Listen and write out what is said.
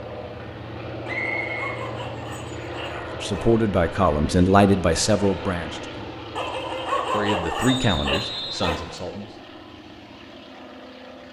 supported by columns and lighted by several branched, where you have the 3 calendars, suns and sultans.